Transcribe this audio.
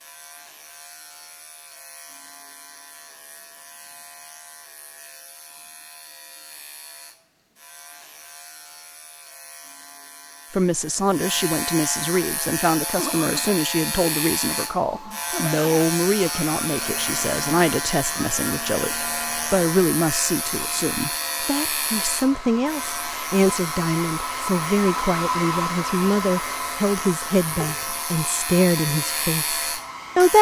From Mrs. Saunders, she went to Mrs. Reeves and found a customer as soon as she had told the reason of her call. "No, Maria cannot make it," she says, "and I detest messing with jelly. But I really must see to it soon." "That or something else," answered Diamond, so very quietly that his mother held his head back and stared in his face. "Oh,